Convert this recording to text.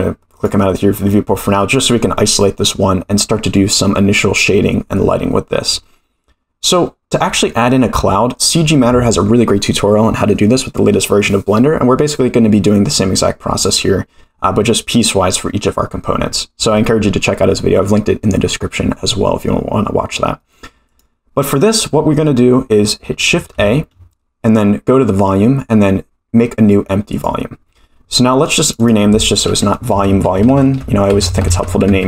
to click them out of the viewport for now, just so we can isolate this one and start to do some initial shading and lighting with this. So to actually add in a cloud, CG Matter has a really great tutorial on how to do this with the latest version of Blender, and we're basically going to be doing the same exact process here, but just piecewise for each of our components. So I encourage you to check out his video. I've linked it in the description as well if you want to watch that. But for this, what we're going to do is hit Shift-A, and then go to the volume, and then make a new empty volume. So now let's just rename this just so it's not volume 1. You know, I always think it's helpful to name